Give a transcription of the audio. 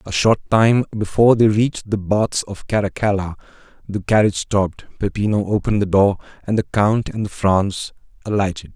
A short time before they reached the baths of Caracalla, the carriage stopped. Peppino opened the door, and the Count and Franz alighted.